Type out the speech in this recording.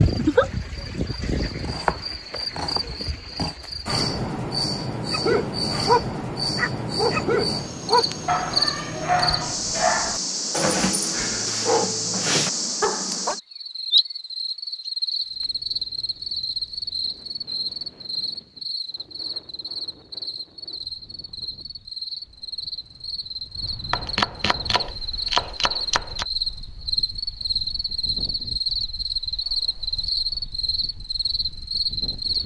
(no speech)